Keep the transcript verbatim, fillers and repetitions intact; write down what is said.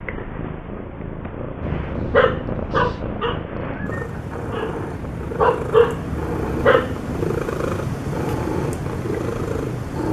(no speech)